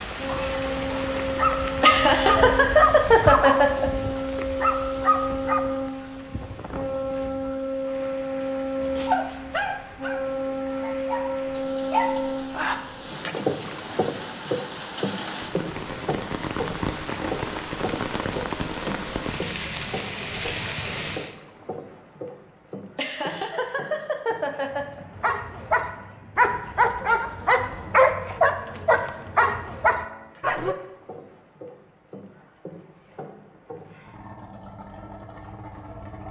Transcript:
(no speech)